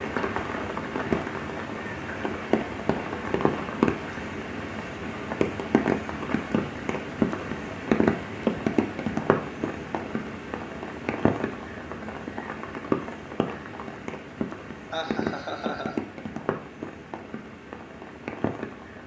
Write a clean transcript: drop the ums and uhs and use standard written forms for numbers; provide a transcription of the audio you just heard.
(no speech)